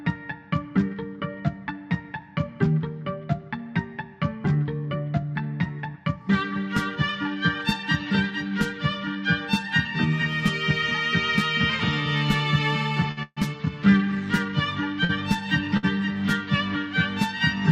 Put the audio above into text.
(no speech)